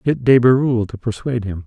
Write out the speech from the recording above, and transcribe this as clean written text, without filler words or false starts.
It de Berulle to persuade him.